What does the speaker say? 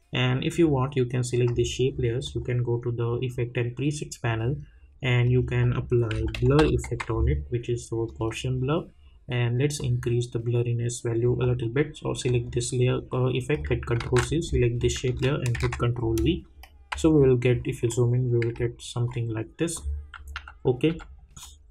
And if you want, you can select the shape layers. You can go to the effect and presets panel and you can apply blur effect on it, which is the Gaussian blur. And let's increase the blurriness value a little bit. So select this layer effect, hit Ctrl+C, select this shape layer and hit Ctrl+V. So we will get, if you zoom in, we will get something like this. Okay,